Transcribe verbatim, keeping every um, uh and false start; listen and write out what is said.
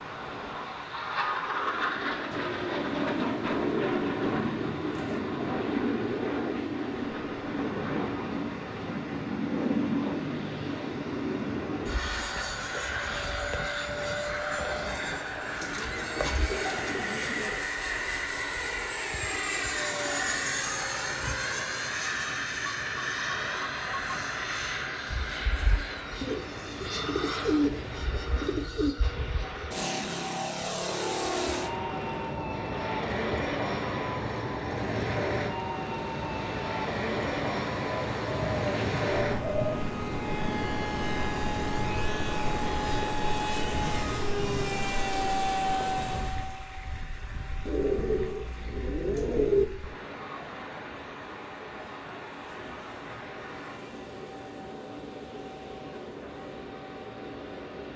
(no speech)